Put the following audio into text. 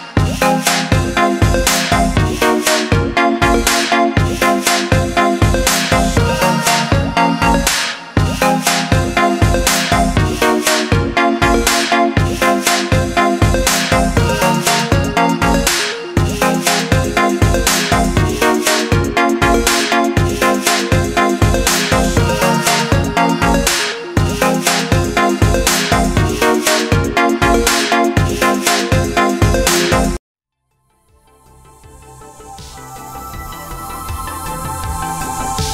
(no speech)